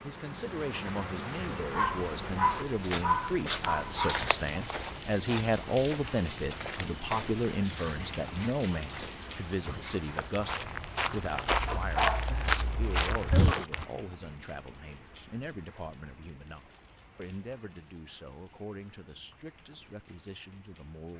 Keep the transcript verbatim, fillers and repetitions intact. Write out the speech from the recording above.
His consideration among his neighbors was considerably increased by the circumstance, as he had all the benefit of the popular inference that no man could visit the city of Augusta without acquiring a vast superiority over all his untravelled neighbors in every department of human knowledge, or endeavored to do so according to the strictest requisitions of the moral